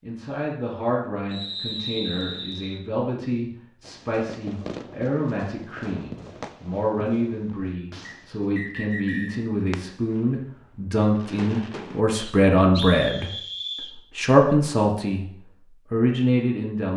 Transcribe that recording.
Inside the hard rind container is a velvety, spicy, aromatic cream, more runny than brie, so it can be eaten with a spoon, dunked in, or spread on bread. Sharp and salty, originated in Dalmatia.